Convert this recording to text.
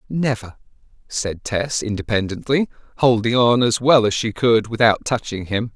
"Never," said Tess independently, holding on as well as she could without touching him.